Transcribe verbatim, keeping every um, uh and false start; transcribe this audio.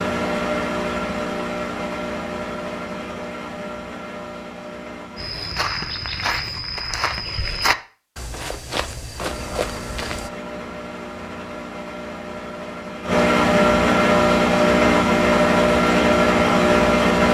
(no speech)